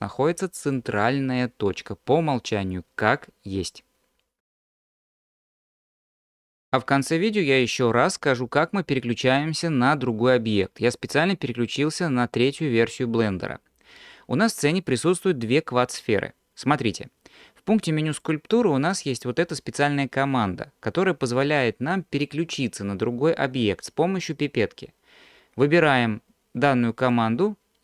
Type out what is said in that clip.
находится центральная точка по умолчанию, как есть. А в конце видео я еще раз скажу, как мы переключаемся на другой объект. Я специально переключился на 3-ю версию блендера. У нас в сцене присутствуют 2 квадсферы. Смотрите, в пункте меню скульптуры у нас есть вот эта специальная команда, которая позволяет нам переключиться на другой объект с помощью пипетки. Выбираем данную команду